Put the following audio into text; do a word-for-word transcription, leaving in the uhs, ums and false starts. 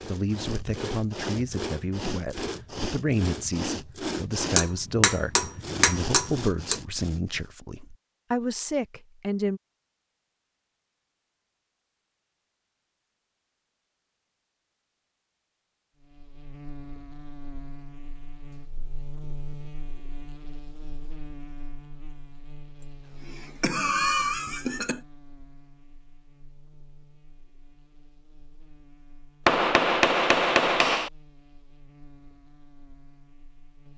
The leaves were thick upon the trees and heavy with wet, but the rain had ceased, though the sky was still dark, and the hopeful birds were singing cheerfully. I was sick and in